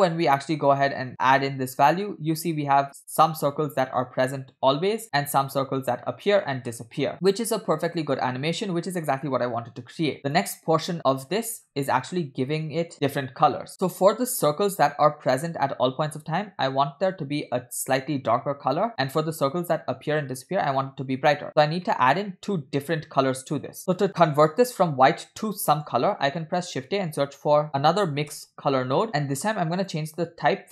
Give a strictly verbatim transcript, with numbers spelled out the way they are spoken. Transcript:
When we actually go ahead and add in this value, you see we have some circles that are present always and some circles that appear and disappear, which is a perfectly good animation, which is exactly what I wanted to create. The next portion of this is actually giving it different colors. So for the circles that are present at all points of time, I want there to be a slightly darker color, and for the circles that appear and disappear, I want it to be brighter. So I need to add in two different colors to this. So to convert this from white to some color, I can press Shift A and search for another mix color node, and this time I'm going to change the type